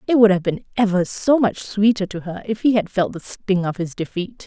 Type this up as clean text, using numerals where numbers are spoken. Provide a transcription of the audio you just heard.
It would have been ever so much sweeter to her if he had felt the sting of his defeat.